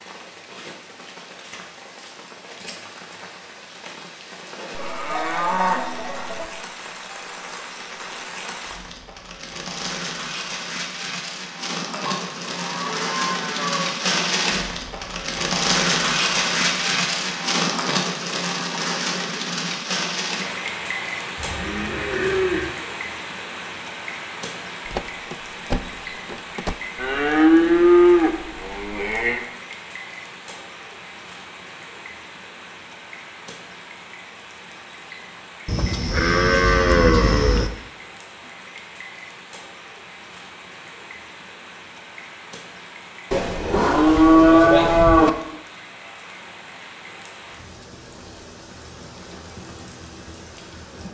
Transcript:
(no speech)